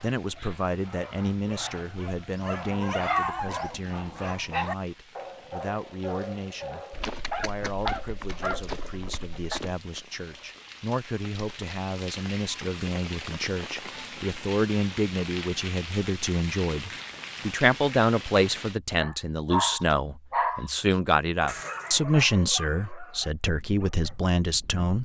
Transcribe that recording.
Then it was provided that any minister who had been ordained after the Presbyterian fashion might, without reordination, acquire all the privileges of a priest of the established church. Nor could he hope to have, as a minister of the Anglican Church, the authority and dignity which he had hitherto enjoyed. He trampled down a place for the tent in the loose snow, and soon got it up. "Submission, sir," said Turkey, with his blandest tone.